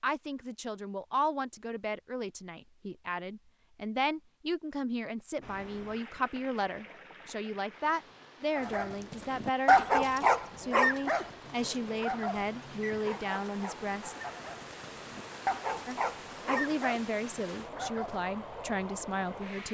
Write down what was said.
I think the children will all want to go to bed early tonight," he added, "and then you can come here and sit by me while you copy your letter. Shall you like that?" "There, darling, is that better?" he asked, soothingly, as she laid her head wearily down on his breast. "I believe I am very silly," she replied, trying to smile through her tears.